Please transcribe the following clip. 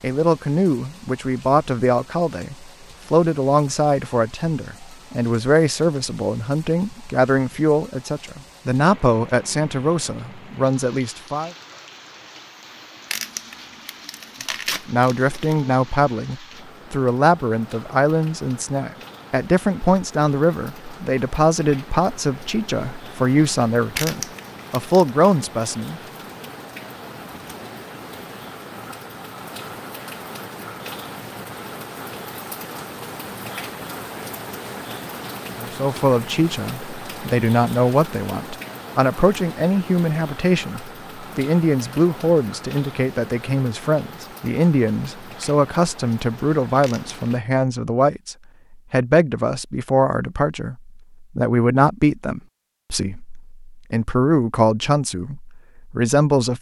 A little canoe, which we bought of the alcalde, floated alongside for a tender, and was very serviceable in hunting, gathering fuel, etc. The Napo at Santa Rosa runs at least 5, now drifting, now paddling, through a labyrinth of islands and snags. At different points down the river, they deposited pots of chicha for use on their return. A full-grown specimen, so full of chicha, they do not know what they want. On approaching any human habitation, the Indians blew horns to indicate that they came as friends. The Indians, so accustomed to brutal violence from the hands of the whites, had begged of us before our departure that we would not beat them. In Peru called chansu, resembles a